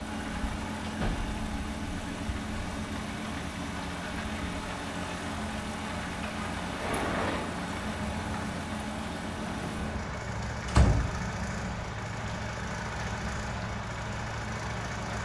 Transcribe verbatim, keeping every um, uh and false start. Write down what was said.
(no speech)